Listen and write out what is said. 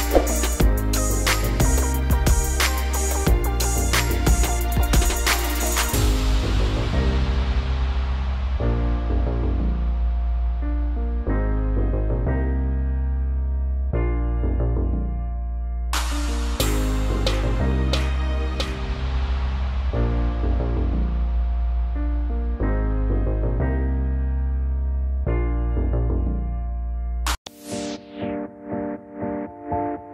(no speech)